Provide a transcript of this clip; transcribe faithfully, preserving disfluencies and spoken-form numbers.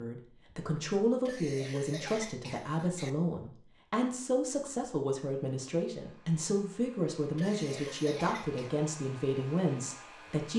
the control of affairs was entrusted to the abbess alone, and so successful was her administration, and so vigorous were the measures which she adopted against the invading winds, that